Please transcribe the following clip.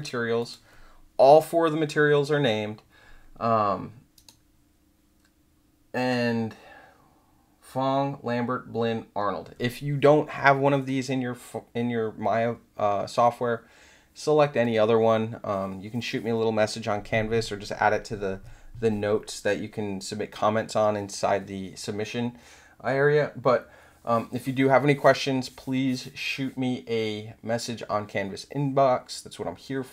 materials. All 4 of the materials are named. And Fong, Lambert, Blinn, Arnold. If you don't have one of these in your Maya software, select any other one. You can shoot me a little message on Canvas or just add it to the notes that you can submit comments on inside the submission area. But if you do have any questions, please shoot me a message on Canvas inbox. That's what I'm here for.